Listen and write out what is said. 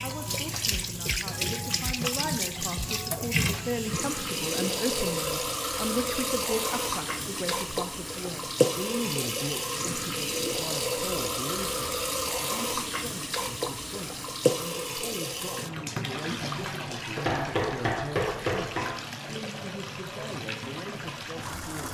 I was fortunate enough, however, to find the rhino cast which afforded a fairly comfortable and open road on which we could walk upright the greater part of the way.